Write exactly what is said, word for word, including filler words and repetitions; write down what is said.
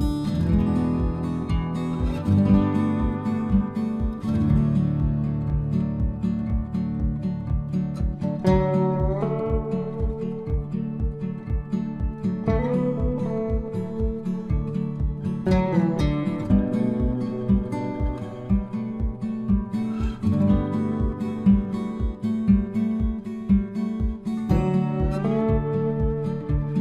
(no speech)